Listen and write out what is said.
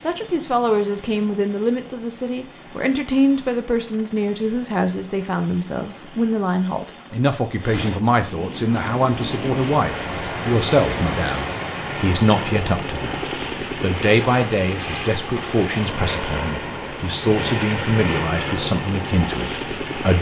Such of his followers as came within the limits of the city were entertained by the persons near to whose houses they found themselves when the line halted. Enough occupation for my thoughts in how I'm to support a wife. Yourself, madame. He is not yet up to that. Though day by day, as his desperate fortunes press upon him, his thoughts are being familiarized with something akin to it.